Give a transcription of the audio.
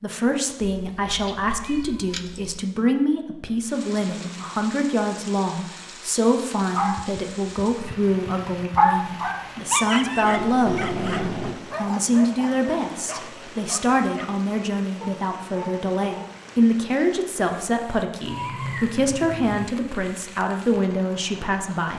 The first thing I shall ask you to do is to bring me a piece of linen 100 yards long, so fine that it will go through a gold ring. The sons bowed low, promising to do their best. They started on their journey without further delay. In the carriage itself sat Puddocky, who kissed her hand to the prince out of the window as she passed by.